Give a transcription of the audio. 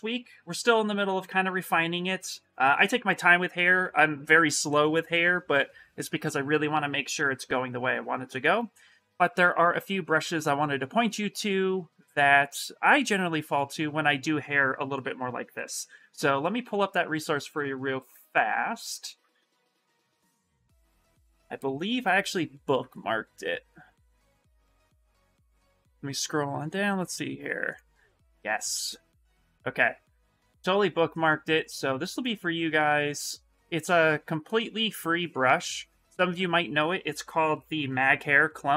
week. We're still in the middle of kind of refining it. I take my time with hair. I'm very slow with hair, but it's because I really want to make sure it's going the way I want it to go. But there are a few brushes I wanted to point you to that I generally fall to when I do hair a little bit more like this. So let me pull up that resource for you real fast. I believe I actually bookmarked it. Let me scroll on down. Let's see here. Yes. Okay. Totally bookmarked it. So this will be for you guys. It's a completely free brush. Some of you might know it. It's called the Mag Hair Clone.